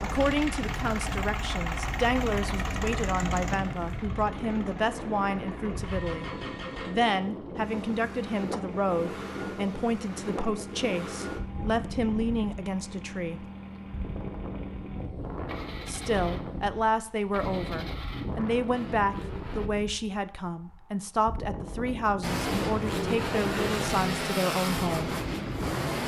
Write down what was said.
According to the Count's directions, Danglars was waited on by Vampa, who brought him the best wine and fruits of Italy. Then, having conducted him to the road and pointed to the post-chaise, left him leaning against a tree. Still, at last they were over, and they went back the way she had come, and stopped at the 3 houses in order to take their little sons to their own home.